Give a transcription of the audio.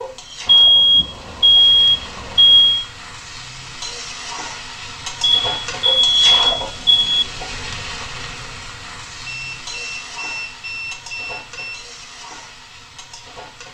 (no speech)